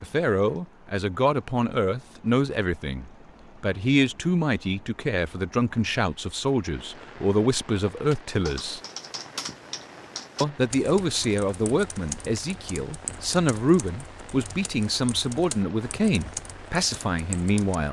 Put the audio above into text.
Pharaoh, as a god upon earth, knows everything, but he is too mighty to care for the drunken shouts of soldiers or the whispers of earth-tillers. That the overseer of the workmen, Ezekiel, son of Reuben, was beating some subordinate with a cane, pacifying him meanwhile.